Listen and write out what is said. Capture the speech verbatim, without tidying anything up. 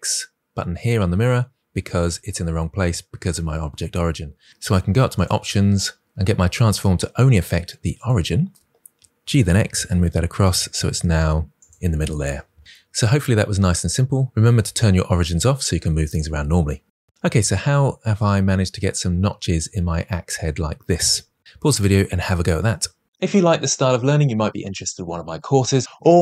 X button here on the mirror because it's in the wrong place because of my object origin. So I can go up to my options and get my transform to only affect the origin, G then X, and move that across so it's now in the middle there. So hopefully that was nice and simple. Remember to turn your origins off so you can move things around normally. Okay, so how have I managed to get some notches in my axe head like this? Pause the video and have a go at that. If you like this style of learning, you might be interested in one of my courses, or